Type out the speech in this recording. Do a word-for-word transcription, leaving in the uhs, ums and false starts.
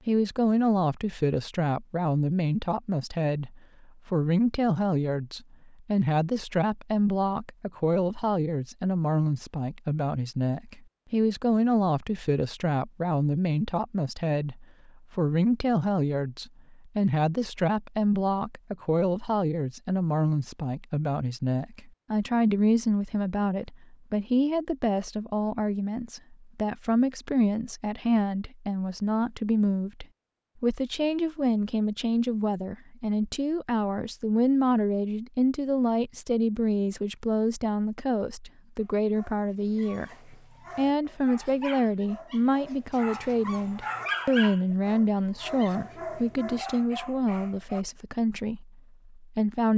He was going aloft to fit a strap round the main topmast head for ringtail halyards, and had the strap and block, a coil of halyards, and a marline spike about his neck. He was going aloft to fit a strap round the main topmast head for ringtail halyards, and had the strap and block, a coil of halyards, and a marline spike about his neck. I tried to reason with him about it, but he had the best of all arguments, that from experience at hand, and was not to be moved. With the change of wind came a change of weather, and in two hours the wind moderated into the light steady breeze which blows down the coast the greater part of the year, and from its regularity might be called a trade wind. When it blew in and ran down the shore, we could distinguish well the face of the country, and found